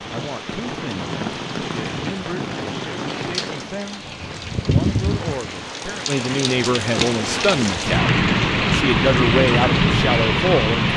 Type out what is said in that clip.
I want two things. Invert and family. I want to go to Oregon. Apparently the new neighbor had only stunned the cat. She had dug her way out of the shallow hole and